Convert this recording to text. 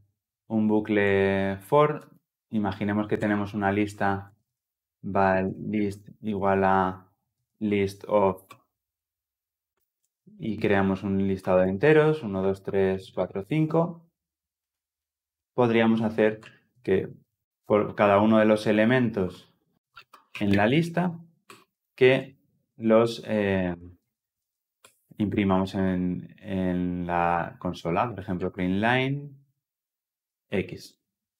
un bucle for. Imaginemos que tenemos una lista val list igual a list of y creamos un listado de enteros, 1, 2, 3, 4, 5. Podríamos hacer que por cada uno de los elementos en la lista que los imprimamos en la consola, por ejemplo, print line X.